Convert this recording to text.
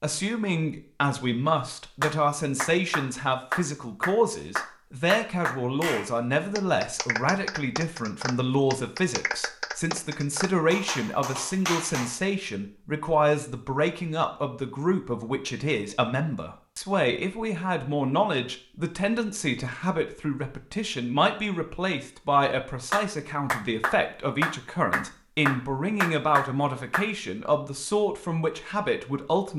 Assuming, as we must, that our sensations have physical causes, their causal laws are nevertheless radically different from the laws of physics, since the consideration of a single sensation requires the breaking up of the group of which it is a member. This way, if we had more knowledge, the tendency to habit through repetition might be replaced by a precise account of the effect of each occurrence in bringing about a modification of the sort from which habit would ultimately